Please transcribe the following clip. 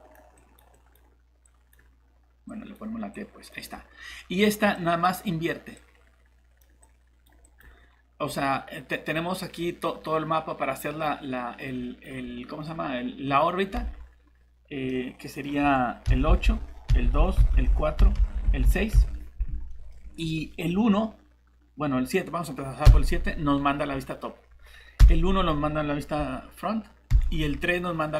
Bueno, le ponemos la T, pues, ahí está. Y esta nada más invierte. O sea, tenemos aquí todo el mapa para hacer ¿cómo se llama? La órbita, que sería el 8, el 2, el 4, el 6 y el 1, bueno, el 7, vamos a empezar por el 7, nos manda a la vista top. El 1 nos manda a la vista front y el 3 nos manda